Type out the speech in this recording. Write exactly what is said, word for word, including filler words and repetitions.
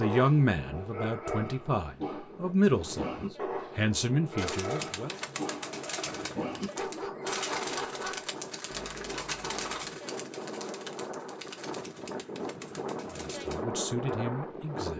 A young man of about twenty-five, of middle size, handsome in features, well... which suited him exactly.